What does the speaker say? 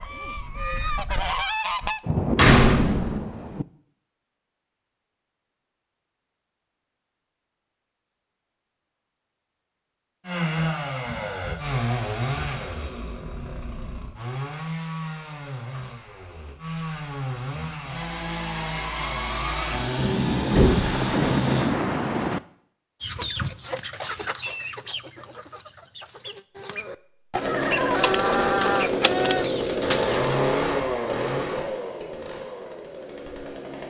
(no speech)